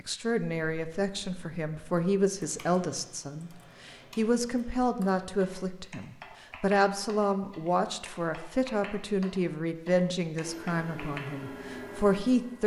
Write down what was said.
extraordinary affection for him, for he was his eldest son, he was compelled not to afflict him. But Absalom watched for a fit opportunity of revenging this crime upon him, for he